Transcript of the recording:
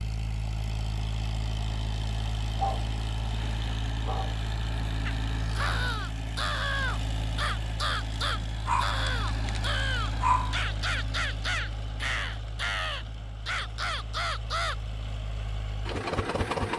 (no speech)